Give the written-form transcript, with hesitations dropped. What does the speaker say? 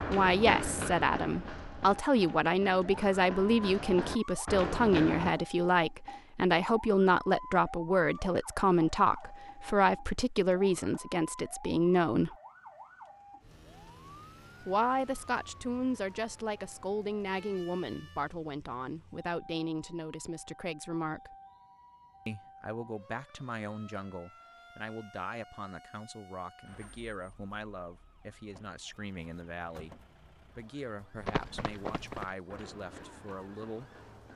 "Why, yes," said Adam. "I'll tell you what I know, because I believe you can keep a still tongue in your head if you like, and I hope you'll not let drop a word till it's common talk, for I've particular reasons against its being known." "Why, the Scotch tunes are just like a scolding, nagging woman," Bartle went on, without deigning to notice Mr. Craig's remark. "I will go back to my own jungle, and I will die upon the Council Rock, and Bagheera, whom I love, if he is not screaming in the valley. Bagheera, perhaps, may watch by what is left for a little,